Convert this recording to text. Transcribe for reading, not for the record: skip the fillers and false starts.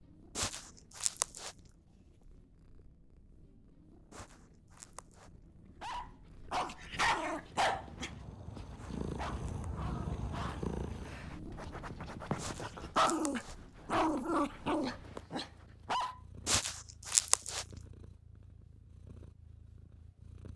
(no speech)